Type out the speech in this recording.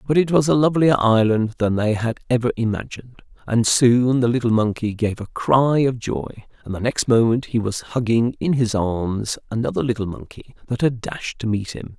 but it was a lovelier island than they had ever imagined. And soon the little monkey gave a cry of joy, and the next moment he was hugging in his arms another little monkey that had dashed to meet him.